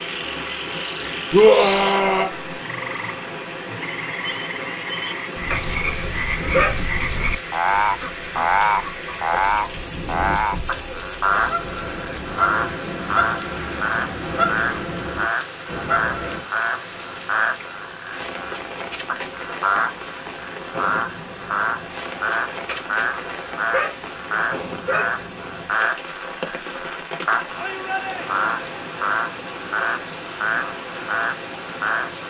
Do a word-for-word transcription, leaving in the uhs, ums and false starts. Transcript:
Uah!